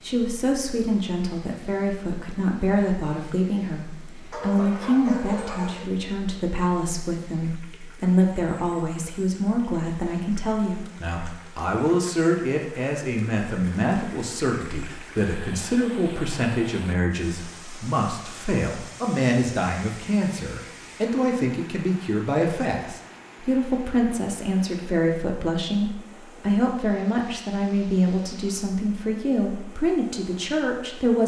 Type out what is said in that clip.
She was so sweet and gentle that Fairyfoot could not bear the thought of leaving her, and when the king begged him to return to the palace with them and live there always, he was more glad than I can tell you. Now, I will assert it as a mathematical certainty that a considerable percentage of marriages must fail. A man is dying of cancer, and do I think it can be cured by a fast? Beautiful princess, answered Fairyfoot, blushing, I hope very much that I may be able to do something for you. Bring it to the church. There was